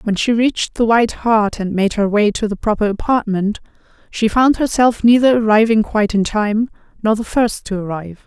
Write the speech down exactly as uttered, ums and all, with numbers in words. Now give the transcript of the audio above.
When she reached the White Hart and made her way to the proper apartment, she found herself neither arriving quite in time, nor the first to arrive.